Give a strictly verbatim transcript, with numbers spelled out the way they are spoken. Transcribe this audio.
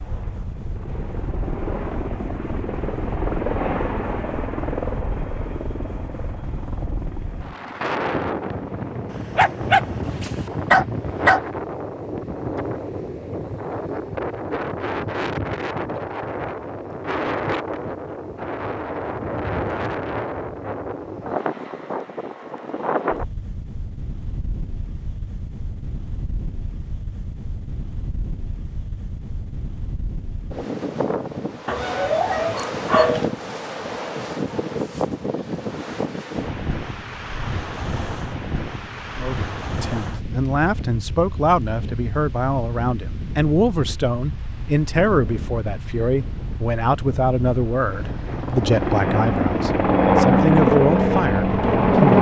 Tenth, then laughed and spoke loud enough to be heard by all around him. And Wolverstone, in terror before that fury, went out without another word. The jet black eyebrows, something of their old fire, began to kindle